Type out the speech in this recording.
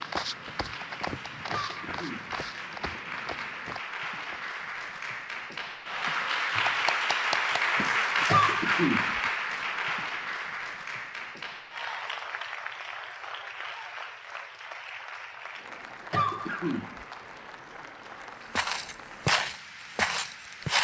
(no speech)